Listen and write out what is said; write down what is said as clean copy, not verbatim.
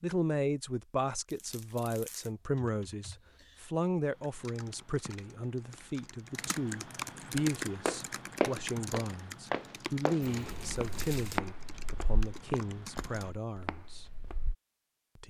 Little maids with baskets of violets and primroses flung their offerings prettily under the feet of the two beauteous, blushing brides who leaned so timidly upon the king's proud arms.